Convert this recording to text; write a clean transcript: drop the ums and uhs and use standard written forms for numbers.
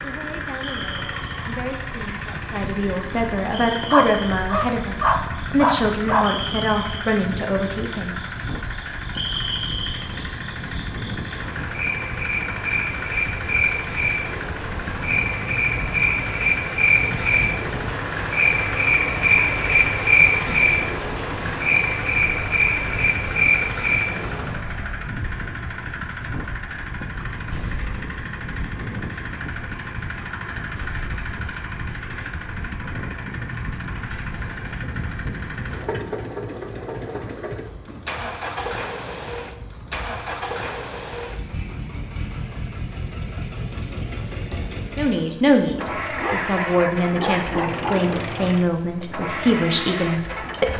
Right down the road, and very soon we caught sight of the old beggar about a quarter of a mile ahead of us, and the children at once set off, running to overtake him. No need, the sub-warden and the Chancellor exclaimed at the same moment, with feverish eagerness.